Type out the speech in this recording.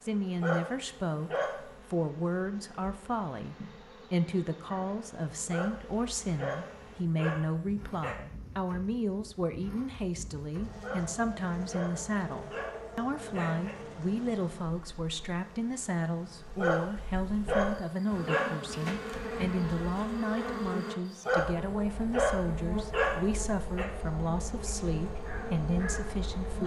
Simeon never spoke, for words are folly, and to the calls of saint or sinner he made no reply. Our meals were eaten hastily, and sometimes in the saddle. Our flight, we little folks were strapped in the saddles or held in front of an older person, and in the long night marches to get away from the soldiers, we suffered from loss of sleep and insufficient food.